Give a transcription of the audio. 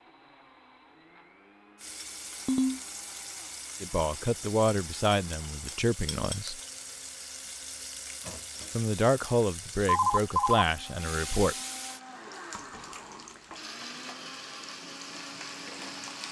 The ball cut the water beside them with a chirping noise. From the dark hull of the brig broke a flash and a report.